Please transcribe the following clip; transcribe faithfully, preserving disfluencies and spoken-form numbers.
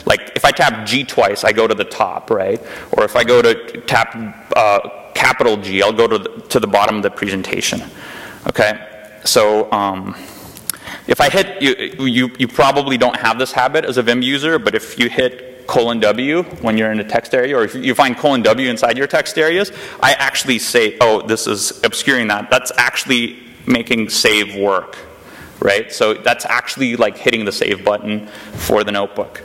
Like if I tap G twice, I go to the top, right? Or if I go to tap uh, capital G, I'll go to the, to the bottom of the presentation. Okay, so um, if I hit, you, you you probably don't have this habit as a Vim user, but if you hit colon W when you're in a text area, or if you find colon W inside your text areas, I actually say, oh, this is obscuring that. That's actually making save work, right? So that's actually like hitting the save button for the notebook.